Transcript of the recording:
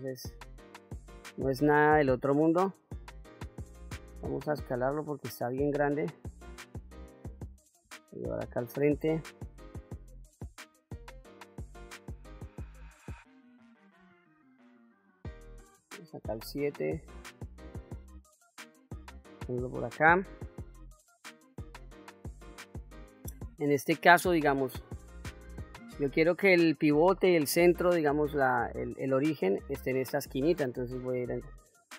No es nada del otro mundo. Vamos a escalarlo porque está bien grande. Voy a llevar acá al frente. Vamos acá al 7. Pongo por acá. En este caso, digamos, yo quiero que el pivote, el centro, digamos, el origen esté en esta esquinita. Entonces voy a ir